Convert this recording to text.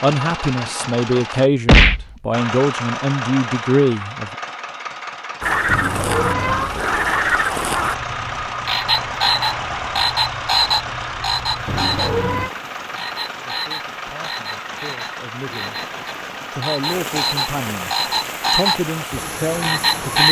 Unhappiness may be occasioned by indulging an undue degree of to her lawful companion. Confidence is prone to commit